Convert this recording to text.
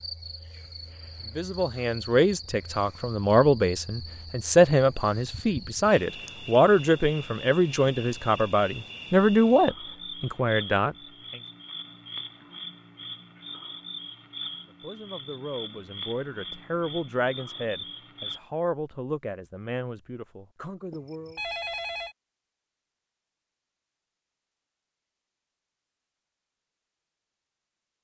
Invisible hands raised Tik-Tok from the marble basin and set him upon his feet beside it, water dripping from every joint of his copper body. "Never do what?" inquired Dot. The bosom of the robe was embroidered a terrible dragon's head, as horrible to look at as the man was beautiful. "Conquer the world."